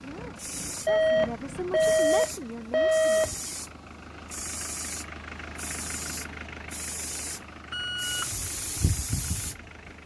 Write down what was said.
Never so much as mention your name to me.